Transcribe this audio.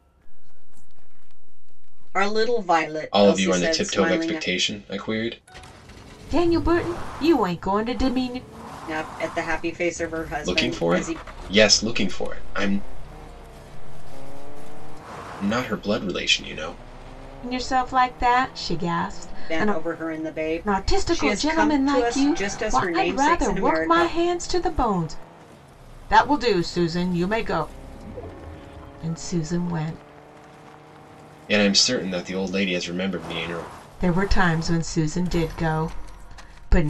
Our little Violet. All of you on the tiptoe of expectation, I queried. Daniel Burton, you ain't going to Dominion. Yep, at the happy face of her husband. Looking for it? Yes, looking for it. I'm not her blood relation, you know. Yourself like that? She gasped. Bent over her in the babe. An artistical gentleman like you? Just as her I'd rather work my hands to the bones. That will do, Susan. You may go. And Susan went. And I'm certain that the old lady has remembered me in her. There were times when Susan did go, but